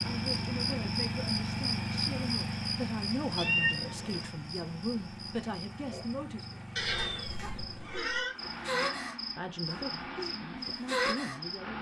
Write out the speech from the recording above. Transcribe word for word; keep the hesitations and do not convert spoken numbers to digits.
I live in a world they will understand, sure enough. But I know how the murderer escaped from the Yellow Room, but I have guessed the motive. Imagine otherwise. But now in the Yellow Room.